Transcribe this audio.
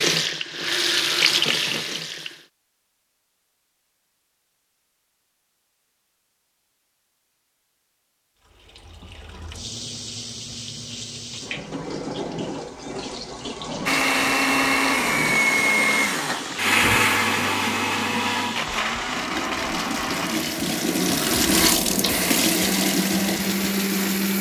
(no speech)